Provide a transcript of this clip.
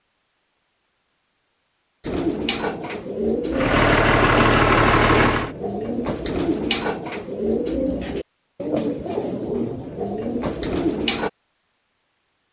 (no speech)